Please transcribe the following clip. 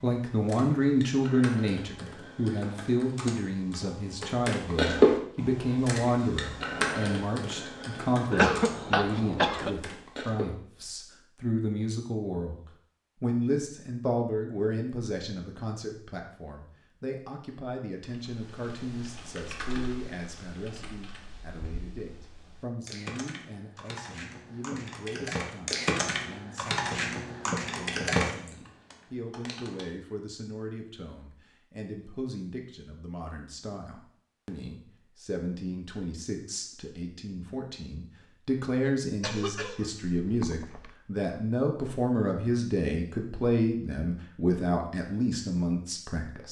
Like the wandering children of nature, who had filled the dreams of his childhood, he became a wanderer and marched confident, radiant with triumphs through the musical world. When Liszt and Thalberg were in possession of the concert platform, they occupied the attention of cartoonists as clearly as Paderewski at a later date. From Zanny and Essen, even the greatest concerts and saxophone, he opened the way for the sonority of tone and imposing diction of the modern style. 1726 to 1814 declares in his History of Music that no performer of his day could play them without at least a month's practice.